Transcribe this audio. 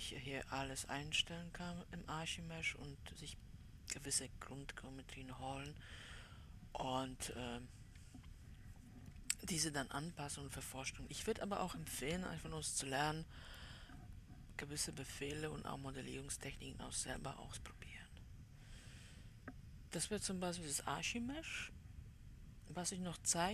hier alles einstellen kann im Archimesh und sich gewisse Grundgeometrien holen und diese dann anpassen und vervollständigen. Ich würde aber auch empfehlen, einfach nur zu lernen, gewisse Befehle und auch Modellierungstechniken auch selber ausprobieren. Das wird zum Beispiel das Archimesh, was ich noch zeige.